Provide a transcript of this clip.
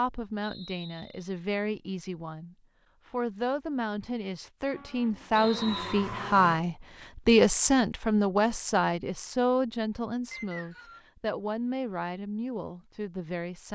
top of Mount Dana is a very easy one, for though the mountain is 13,000 feet high, the ascent from the west side is so gentle and smooth that one may ride a mule to the very summit.